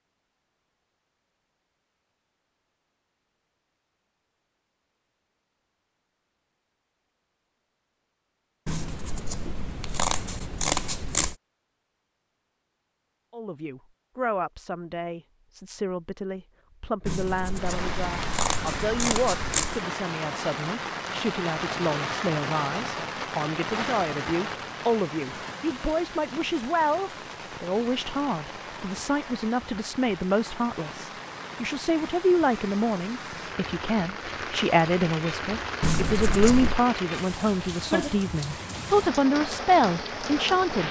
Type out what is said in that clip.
"All of you grow up some day," said Cyril bitterly, plumping the lamb down on the grass. "I'll tell you what," said the Psammead suddenly, shooting out its long snail of eyes, "I'm getting tired of you, all of you. You boys might wish as well." They all wished hard, for the sight was enough to dismay the most heartless. "You shall say whatever you like in the morning, if you can," she added in a whisper. It was a gloomy party that went home through the soft evening. "Both up under a spell, enchanted,"